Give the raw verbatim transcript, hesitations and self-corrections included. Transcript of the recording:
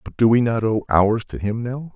But do we not owe ours to him now?